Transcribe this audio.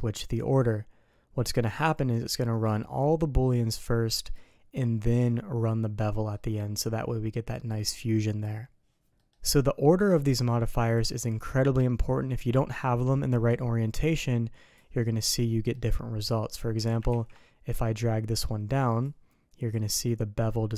switch the order. What's going to happen is it's going to run all the booleans first and then run the bevel at the end, so that way we get that nice fusion there. So the order of these modifiers is incredibly important. If you don't have them in the right orientation, you're going to see you get different results. For example, if I drag this one down, you're going to see the bevel